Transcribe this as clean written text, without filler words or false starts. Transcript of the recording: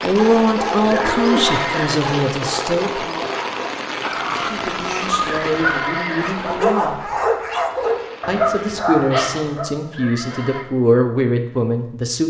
want all consequences of het stuk. Lights of the schooner seemed to infuse into the poor, wearied woman the